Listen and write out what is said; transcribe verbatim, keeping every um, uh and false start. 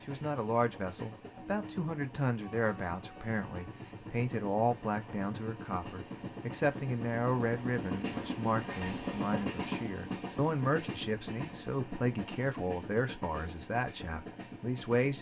She was not a large vessel, about two hundred tons or thereabouts apparently, painted all black down to her copper, excepting a narrow red ribbon which marked the line of her sheer. Going merchant ships ain't so plaguey careful of their spars as that chap. Leastways,